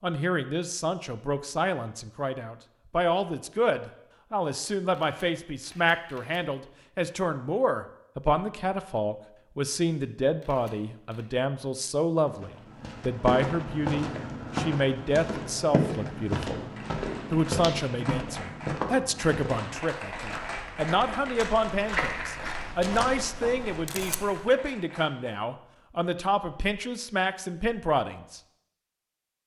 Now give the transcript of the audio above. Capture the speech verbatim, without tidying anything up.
On hearing this, Sancho broke silence and cried out, "By all that's good, I'll as soon let my face be smacked or handled as turn Moor." Upon the catafalque was seen the dead body of a damsel so lovely that by her beauty she made death itself look beautiful. To which Sancho made answer, "That's trick upon trick, I think, and not honey upon pancakes. A nice thing it would be for a whipping to come now, on the top of pinches, smacks, and pin proddings."